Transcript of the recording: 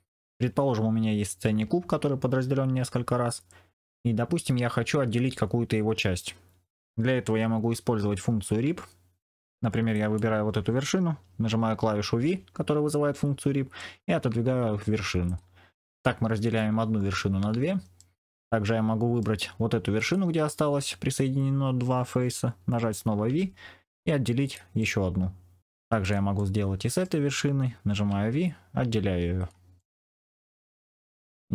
Предположим, у меня есть ценный куб, который подразделен несколько раз. И, допустим, я хочу отделить какую-то его часть. Для этого я могу использовать функцию RIP. Например, я выбираю вот эту вершину, нажимаю клавишу V, которая вызывает функцию RIP, и отодвигаю вершину. Так мы разделяем одну вершину на две. Также я могу выбрать вот эту вершину, где осталось присоединено два фейса, нажать снова V и отделить еще одну. Также я могу сделать и с этой вершины, нажимаю V, отделяю ее.